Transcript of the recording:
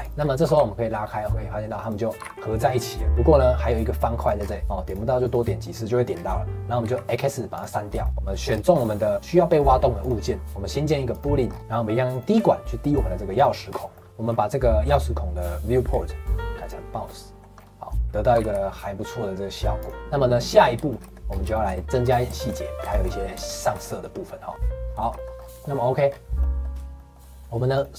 那么这时候我们可以拉开，可以发现到它们就合在一起了。不过呢，还有一个方块在这里哦，点不到就多点几次就会点到了。然后我们就 X 把它删掉，我们选中我们的需要被挖洞的物件，我们新建一个 Boolean， 然后我们一样用滴管去滴我们的这个钥匙孔。我们把这个钥匙孔的 Viewport 改成 Bounce， 好，得到一个还不错的这个效果。那么呢，下一步我们就要来增加一点细节，还有一些上色的部分哈。好，那么 OK。我们呢